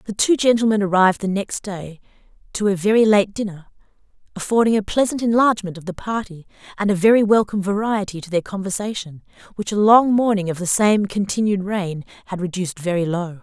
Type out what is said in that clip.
The two gentlemen arrived the next day to a very late dinner, affording a pleasant enlargement of the party and a very welcome variety to their conversation, which a long morning of the same continued rain had reduced very low.